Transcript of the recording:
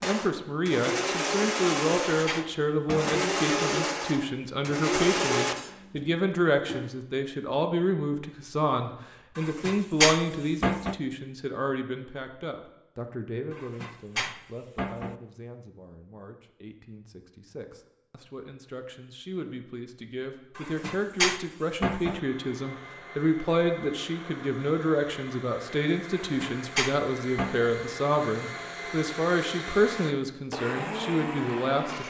Empress Maria, concerned for the welfare of the charitable and educational institutions under her patronage, had given directions that they should all be removed to Kazan, and the things belonging to these institutions had already been packed up. Dr. David Livingstone left the island of Zanzibar in March 1866. Asked what instructions she would be pleased to give. With her characteristic Russian patriotism, had replied that she could give no directions about state institutions, for that was the affair of the sovereign, but as far as she personally was concerned, she would be the last to